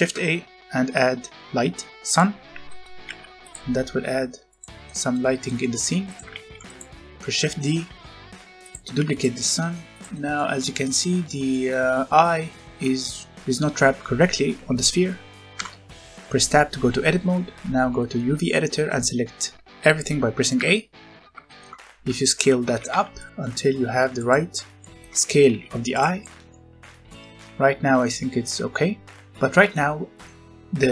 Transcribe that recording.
Shift A and add light, sun. That will add some lighting in the scene. Press Shift D to duplicate the sun. Now as you can see, the eye is not trapped correctly on the sphere. Press Tab to go to edit mode. Now go to UV editor and select everything by pressing A. If you scale that up until you have the right scale of the eye. Right now I think it's okay, but right now